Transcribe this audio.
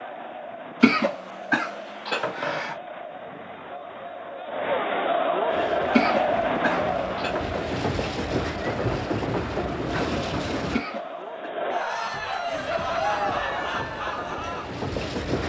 (no speech)